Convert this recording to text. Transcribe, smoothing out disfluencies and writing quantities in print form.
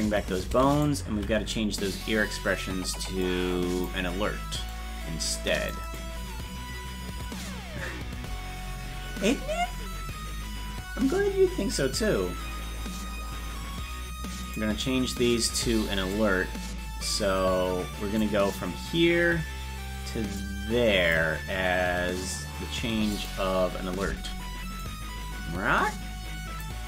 Bring back those bones, and we've got to change those ear expressions to an alert instead. Isn't it? I'm glad you think so too. We're going to change these to an alert. So we're going to go from here to there as the change of an alert. Right?